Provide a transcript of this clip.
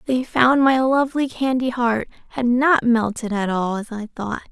They found my lovely candy heart had not melted at all as I thought.